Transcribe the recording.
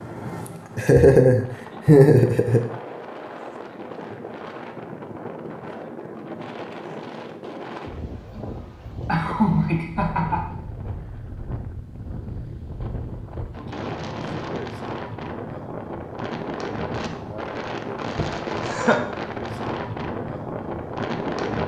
Oh my god.